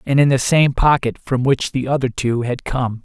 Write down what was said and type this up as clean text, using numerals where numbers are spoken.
and in the same pocket from which the other two had come.